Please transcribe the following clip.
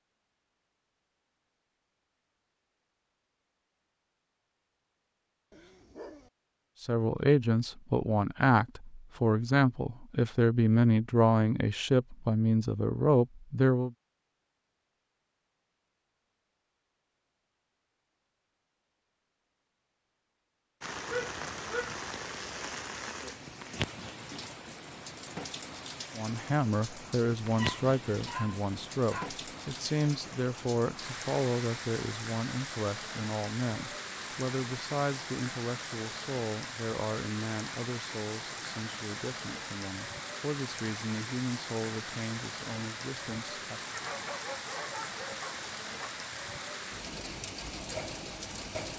Several agents, but one act. For example, if there be many drawing a ship by means of a rope, there will one hammer, there is one striker and one stroke. It seems, therefore, to follow that there is one intellect in all men, whether besides the intellectual soul there are in man other souls essentially different from one. For this reason the human soul retains its own existence